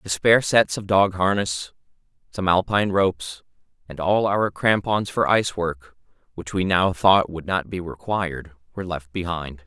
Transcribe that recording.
the spare sets of dog harness, some alpine ropes, and all our crampons for ice work, which we now thought would not be required, were left behind.